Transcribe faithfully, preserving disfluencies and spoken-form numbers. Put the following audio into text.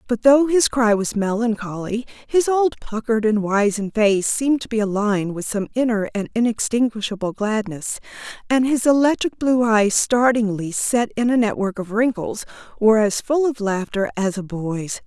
But though his cry was melancholy, his old puckered and wizened face seemed to be aligned with some inner and inextinguishable gladness, and his electric blue eyes, startlingly set in a network of wrinkles, were as full of laughter as a boy's.